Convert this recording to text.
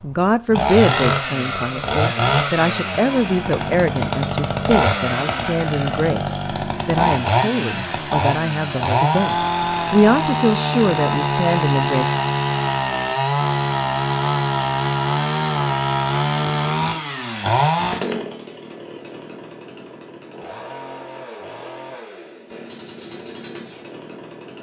God forbid, they exclaimed piously, that I should ever be so arrogant as to think that I stand in grace, that I am holy, or that I have the Holy Ghost. We ought to feel sure that we stand in the grace